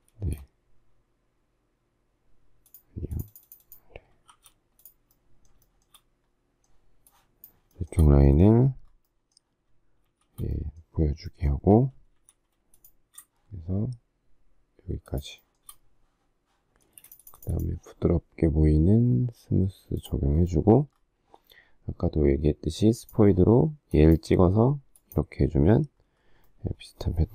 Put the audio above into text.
네. 아니요. 네. 이쪽 라인을 예, 보여주게 하고, 그래서 여기까지. 그 다음에 부드럽게 보이는 스무스 적용해주고, 아까도 얘기했듯이 스포이드로 얘를 찍어서 이렇게 해주면 비슷한 패턴